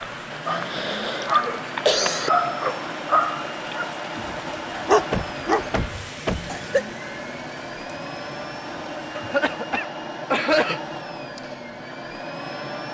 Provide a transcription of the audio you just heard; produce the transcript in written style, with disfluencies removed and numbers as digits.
(no speech)